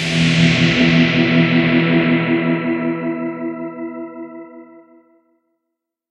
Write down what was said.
(no speech)